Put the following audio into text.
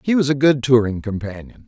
He was a good touring companion.